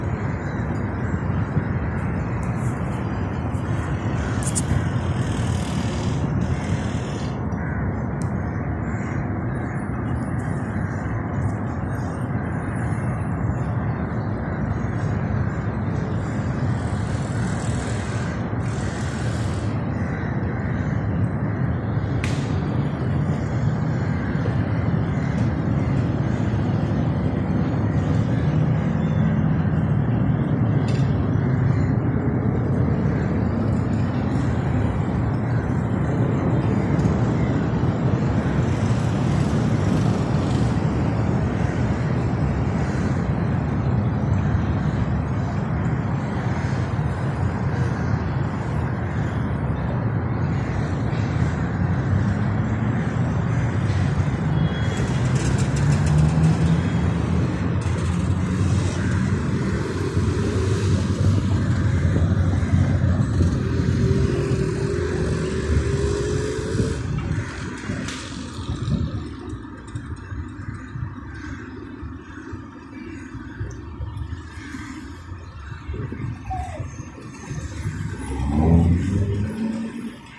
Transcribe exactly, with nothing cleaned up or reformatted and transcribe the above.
(no speech)